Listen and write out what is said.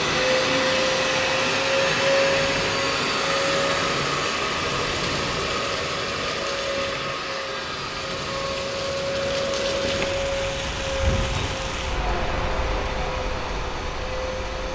(no speech)